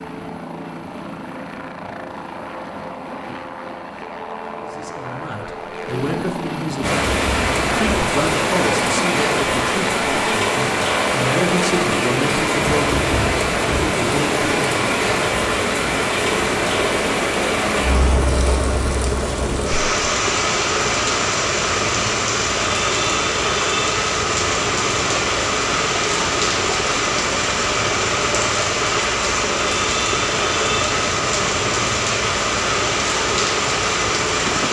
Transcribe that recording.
They went with the music to creep around the forest to see what they could treat. In every city, they went with the broken hands.